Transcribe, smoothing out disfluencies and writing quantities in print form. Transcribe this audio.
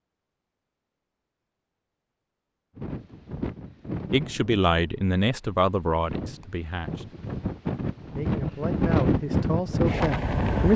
Eggs should be laid in the nest of other varieties to be hatched. Making a polite bow with his tall silk hat.